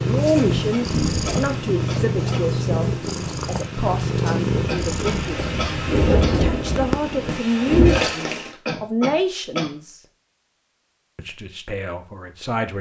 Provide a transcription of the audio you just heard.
No mission cannot exhibit yourself as a pastime for the wicked. You touch the heart of communities, of nations. To stay over its sides.